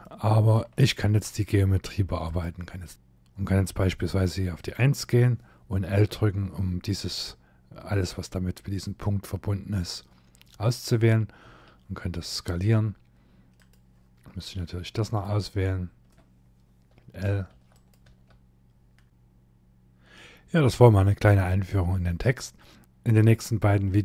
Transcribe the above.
Aber ich kann jetzt die Geometrie bearbeiten, kann jetzt beispielsweise hier auf die 1 gehen und L drücken, um alles, was damit mit diesem Punkt verbunden ist, auszuwählen, und kann das skalieren. Dann müsste ich natürlich das noch auswählen. L. Ja, das war mal eine kleine Einführung in den Text. In den nächsten beiden Videos